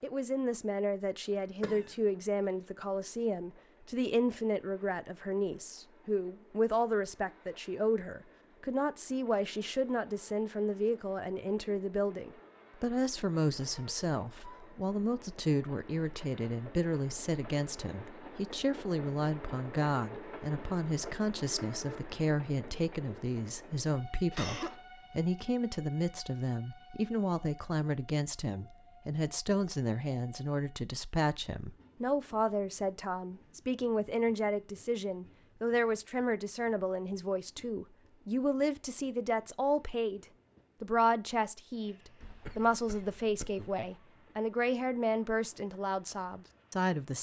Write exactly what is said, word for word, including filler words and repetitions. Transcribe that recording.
It was in this manner that she had hitherto examined the Colosseum, to the infinite regret of her niece, who, with all the respect that she owed her, could not see why she should not descend from the vehicle and enter the building. But as for Moses himself, while the multitude were irritated and bitterly set against him, he cheerfully relied upon God, and upon his consciousness of the care he had taken of these his own people. And he came into the midst of them, even while they clamored against him, and had stones in their hands in order to dispatch him. "No, father," said Tom, speaking with energetic decision, though there was tremor discernible in his voice too. "You will live to see the debts all paid." The broad chest heaved, the muscles of the face gave way, and the grey-haired man burst into loud sobs. Side of the